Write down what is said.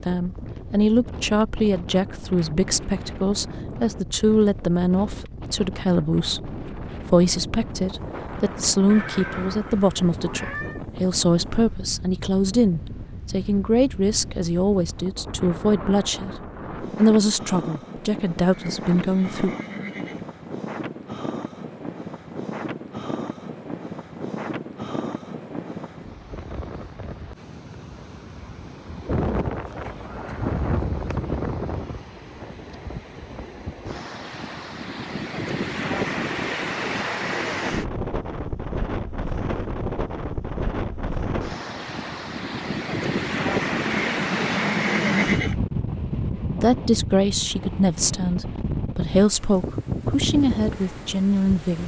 them, and he looked sharply at Jack through his big spectacles as the two led the man off to the calaboose, for he suspected that the saloon keeper was at the bottom of the trap. Hale saw his purpose, and he closed in, taking great risk, as he always did, to avoid bloodshed. And there was a struggle Jack had doubtless been going through. That disgrace she could never stand, but Hale spoke, pushing ahead with genuine vigor.